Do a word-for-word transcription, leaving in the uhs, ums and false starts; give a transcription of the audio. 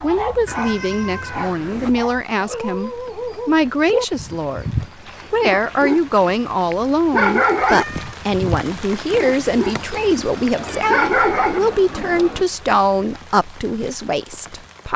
When he was leaving next morning the miller asked him, "My gracious lord, where are you going all alone?" "But anyone who hears and betrays what we have said will be turned to stone up to his waist."